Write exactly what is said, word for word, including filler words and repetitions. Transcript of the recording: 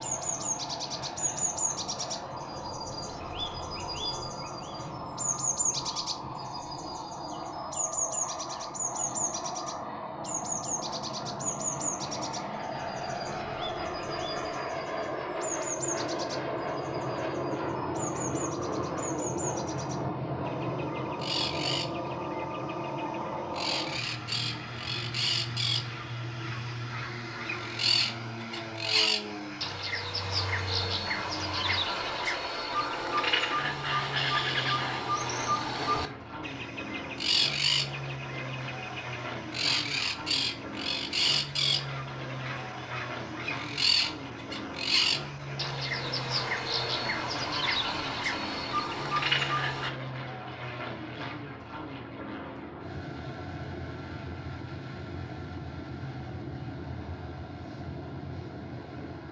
(no speech)